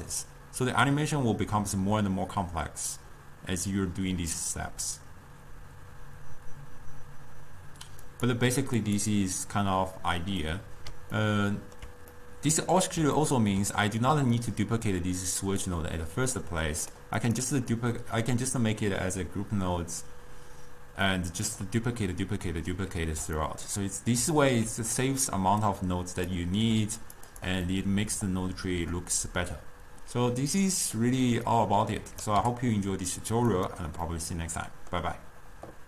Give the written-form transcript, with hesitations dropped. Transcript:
this. So the animation will become more and more complex as you're doing these steps. But basically this is kind of idea. This actually also means I do not need to duplicate this switch node at the first place. I can just make it as a group nodes and just duplicate throughout. So this way it saves amount of nodes that you need, and it makes the node tree looks better. So this is really all about it. So I hope you enjoyed this tutorial, and I'll probably see you next time. Bye bye.